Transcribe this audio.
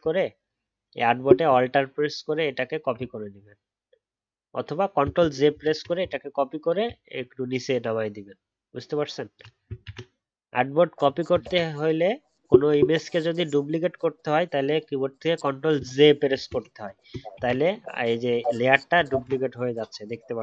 করে এই আর্টবোর্ডে alter press করে এটাকে কপি করে দিবেন, অথবা কন্ট্রোল জে প্রেস করে এটাকে কপি করে একটু নিচে নামাই দিবেন। বুঝতে পারছেন? আর্টবোর্ড কপি করতে হলে কোনো ইমেজকে যদি ডুপ্লিকেট করতে হয় তাহলে কিবোর্ড থেকে কন্ট্রোল জে প্রেস করতে হয়, তাহলে এই যে লেয়ারটা ডুপ্লিকেট হয়ে যাচ্ছে দেখতে পাচ্ছেন।